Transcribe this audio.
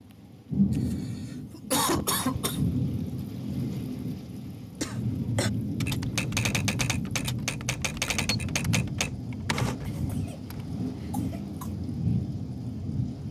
(no speech)